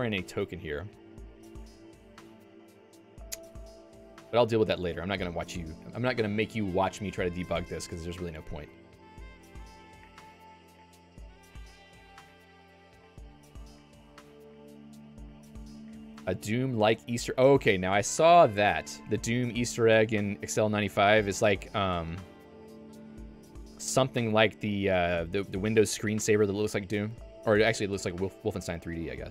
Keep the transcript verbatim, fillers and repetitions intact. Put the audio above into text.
any token here. But I'll deal with that later. I'm not going to watch you. I'm not going to make you watch me try to debug this because there's really no point. A Doom-like Easter... Oh, okay, now I saw that. The Doom Easter egg in Excel ninety-five is like... um, something like the, uh, the, the Windows screensaver that looks like Doom. Or actually it looks like Wolf, Wolfenstein three D, I guess.